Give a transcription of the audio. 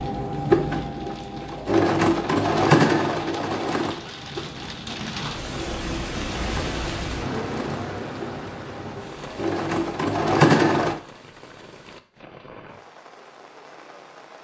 (no speech)